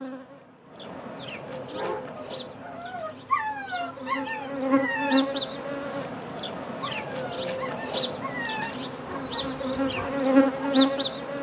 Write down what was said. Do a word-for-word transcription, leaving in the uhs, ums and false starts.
(no speech)